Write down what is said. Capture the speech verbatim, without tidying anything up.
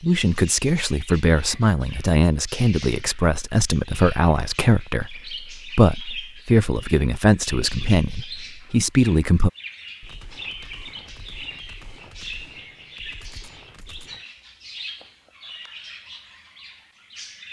Lucian could scarcely forbear smiling at Diana's candidly expressed estimate of her ally's character, but, fearful of giving offense to his companion, he speedily composed.